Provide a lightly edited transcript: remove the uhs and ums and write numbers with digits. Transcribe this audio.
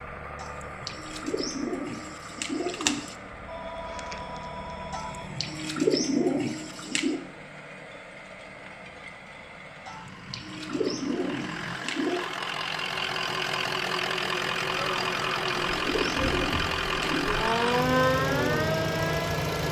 (no speech)